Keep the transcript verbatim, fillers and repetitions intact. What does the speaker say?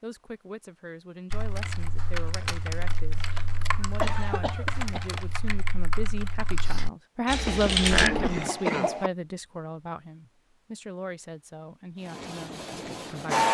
Those quick wits of hers would enjoy lessons if they were rightly directed, and what is now a tricksy midget would soon become a busy, happy child. Perhaps his love of music kept him sweet in spite of the discord all about him. Mister Lorry said so, and he ought to know. Bye.